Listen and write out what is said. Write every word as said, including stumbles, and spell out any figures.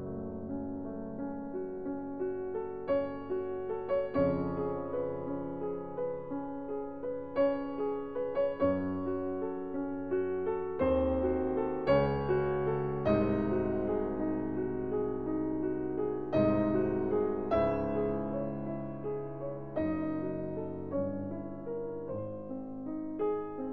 (no speech)